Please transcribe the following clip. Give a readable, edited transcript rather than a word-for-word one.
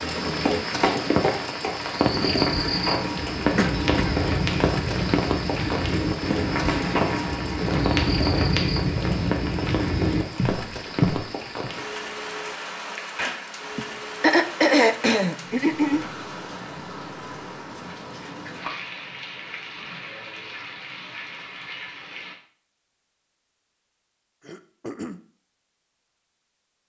(no speech)